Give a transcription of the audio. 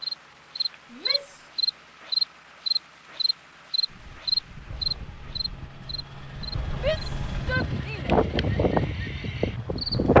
Miss. Mr. Cleaner.